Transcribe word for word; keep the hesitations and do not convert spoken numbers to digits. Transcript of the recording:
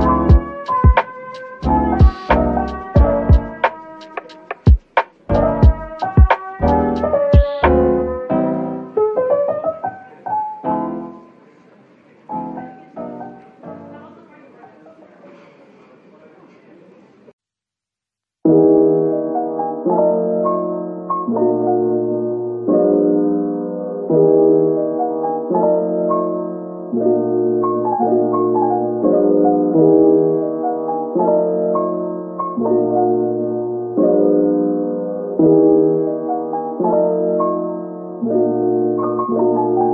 (no speech)